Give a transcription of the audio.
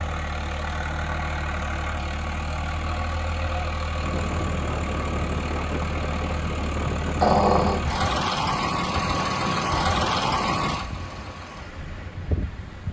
(no speech)